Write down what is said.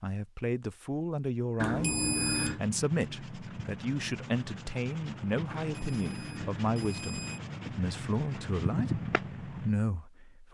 I have played the fool under your eye, and submit that you should entertain no high opinion of my wisdom. Miss Flora to a light? No,